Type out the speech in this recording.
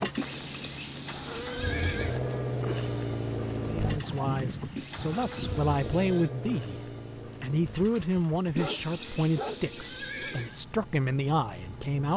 Points-wise. So thus will I play with thee. And he threw at him one of his sharp-pointed sticks, and it struck him in the eye, and came out